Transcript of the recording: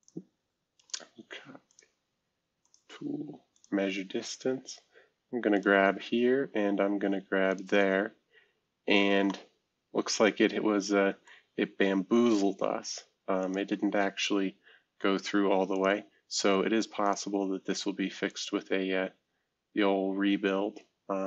Tool, measure distance. I'm going to grab here and I'm going to grab there, and looks like it bamboozled us. It didn't actually go through all the way, so it is possible that this will be fixed with the old rebuild.